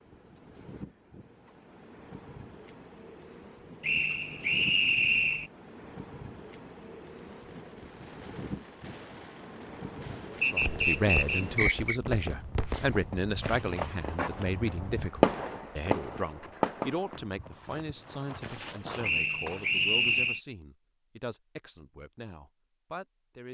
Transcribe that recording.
She read until she was at leisure, and written in a straggling hand that made reading difficult. Dead or drunk, it ought to make the finest scientific and survey corps that the world has ever seen. It does excellent work now, but there is